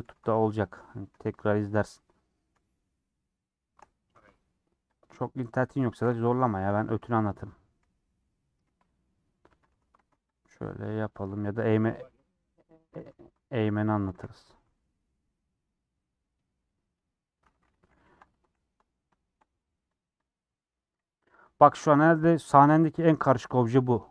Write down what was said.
YouTube'da olacak. Yani tekrar izlersin. Çok internetin yoksa da zorlama ya. Ben ötünü anlatırım. Şöyle yapalım ya da eğmeni anlatırız. Bak şu an herhalde sahnendeki en karışık obje bu.